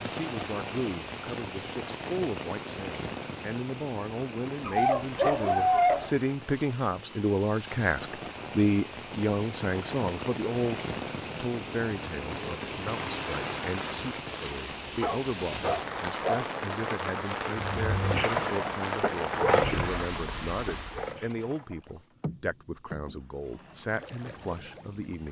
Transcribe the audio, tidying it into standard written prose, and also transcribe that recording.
The seat was dark blue, covered with strips full of white sand. And in the barn, old women, maidens, and children were sitting, picking hops into a large cask. The young sang songs, but the old told fairy tales of mountain sprites and sheep stories. The older block, as fresh as if it had been placed there but a short time before, remember, nodded, and the old people, decked with crowns of gold, sat in the flush of the evening.